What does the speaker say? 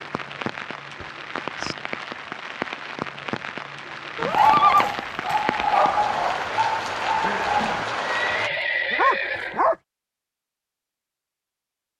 (no speech)